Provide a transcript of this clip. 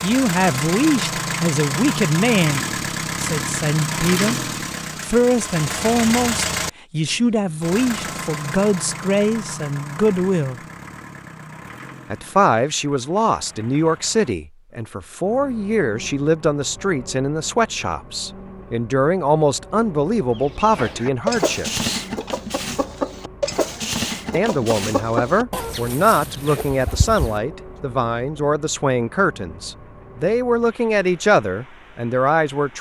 You have wished as a wicked man, said St. Peter. First and foremost, you should have wished for God's grace and goodwill. At 5, she was lost in New York City, and for 4 years she lived on the streets and in the sweatshops, enduring almost unbelievable poverty and hardships. And the woman, however, were not looking at the sunlight, the vines, or the swaying curtains. They were looking at each other, and their eyes were